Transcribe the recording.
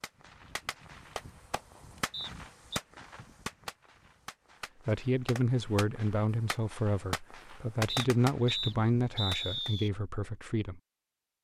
That he had given his word and bound himself forever, but that he did not wish to bind Natasha and gave her perfect freedom.